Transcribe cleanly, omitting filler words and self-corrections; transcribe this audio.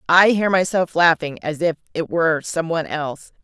I hear myself laughing as if it were someone else.